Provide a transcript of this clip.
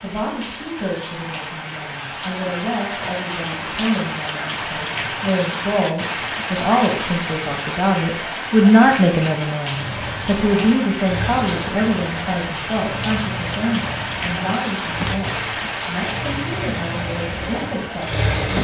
A lot of teasers for the nighttime dog, although I guess everybody pretending dog in this case, whereas Skull, with all its princely thoughts about it, would not make another man. But there would be the same problem for everyone besides himself, consciousness only, and God is his friend. Less than human, however, if it separated.